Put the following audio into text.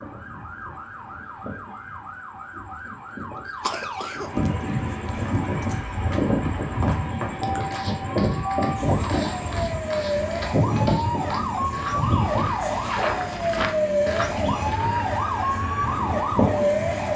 (no speech)